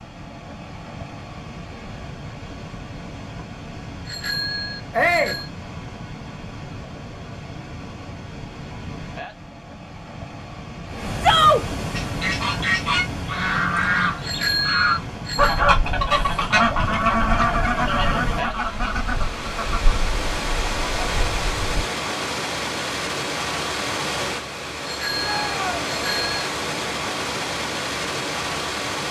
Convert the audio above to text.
Hey! No!